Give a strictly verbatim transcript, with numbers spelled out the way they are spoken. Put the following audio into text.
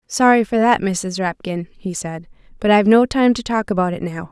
"Sorry for that, Missus Rapkin," he said, "but I've no time to talk about it now.